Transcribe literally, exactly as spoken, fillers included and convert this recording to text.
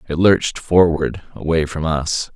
It lurched forward, away from us.